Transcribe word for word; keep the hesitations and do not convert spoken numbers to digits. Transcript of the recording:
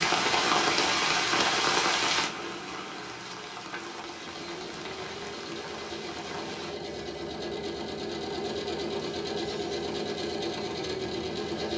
(no speech)